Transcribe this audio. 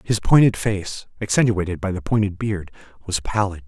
His pointed face, accentuated by the pointed beard, was pallid